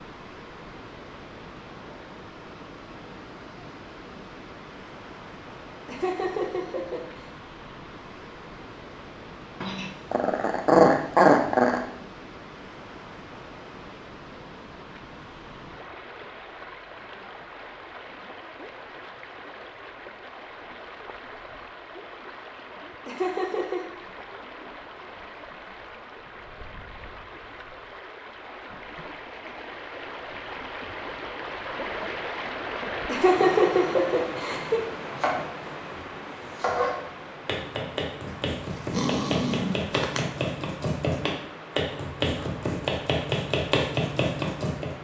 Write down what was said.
(no speech)